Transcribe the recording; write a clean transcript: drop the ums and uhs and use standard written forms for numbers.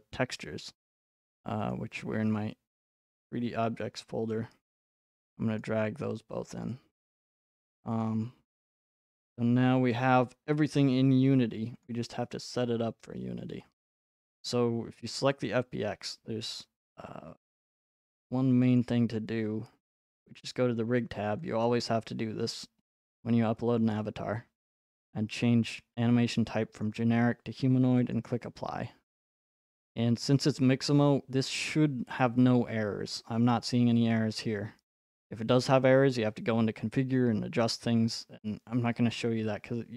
textures, which were in my 3D objects folder. I'm going to drag those both in. So now we have everything in Unity. We just have to set it up for Unity. So if you select the FBX, there's one main thing to do. We just go to the Rig tab. You always have to do this when you upload an avatar, and change animation type from generic to humanoid and click apply. And since it's Mixamo, this should have no errors. I'm not seeing any errors here. If it does have errors, you have to go into configure and adjust things, and I'm not going to show you that because